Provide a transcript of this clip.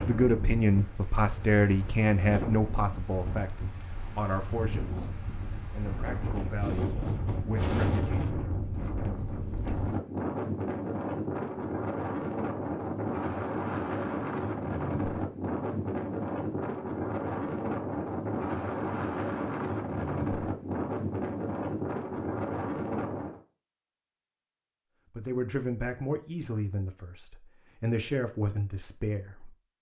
the good opinion of posterity can have no possible effect on our fortunes and the practical value which reputation. But they were driven back more easily than the first, and the sheriff was in despair.